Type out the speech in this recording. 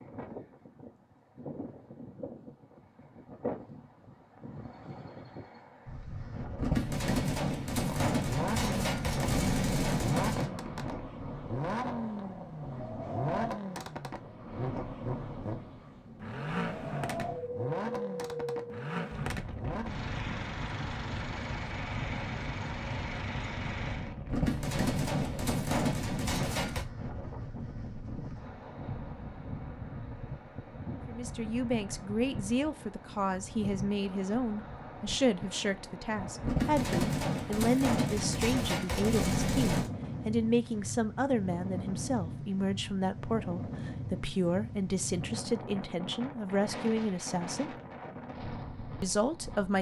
Mr. Eubank's great zeal for the cause he has made his own, I should have shirked the task, had he, in lending to this stranger the aid of his king, and in making some other man than himself emerge from that portal, the pure and disinterested intention of rescuing an assassin. Result of my